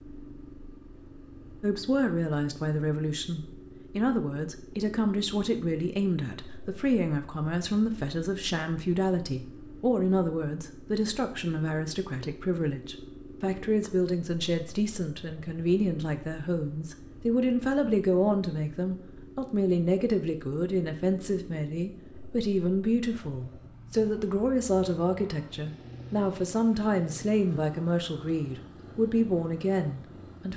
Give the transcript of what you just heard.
Hopes were realized by the revolution. In other words, it accomplished what it really aimed at, the freeing of commerce from the fetters of sham feudality, or, in other words, the destruction of aristocratic privilege. Factories, buildings and sheds decent and convenient like their homes, they would infallibly go on to make them not merely negatively good, inoffensive merely, but even beautiful. So that the glorious art of architecture, now for some time slain by commercial greed, would be born again, and